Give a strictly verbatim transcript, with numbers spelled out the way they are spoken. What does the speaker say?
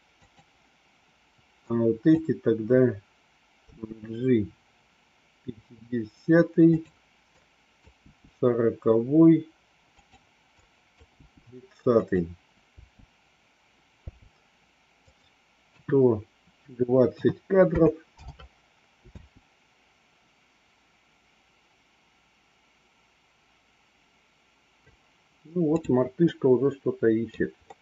А вот эти тогда джи пятидесятый, сороковой, тридцатый. сто двадцать кадров. Ну вот, мартышка уже что-то ищет.